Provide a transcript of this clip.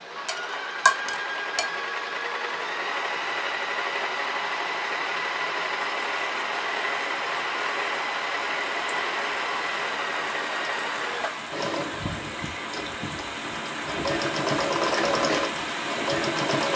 (no speech)